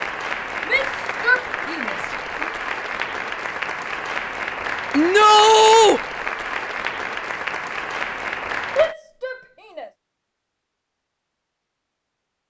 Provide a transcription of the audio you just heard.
Mr. Penis. No! Mr. Penis.